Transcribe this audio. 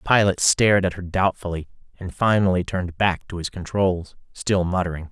Pilot stared at her doubtfully and finally turned back to his controls, still muttering.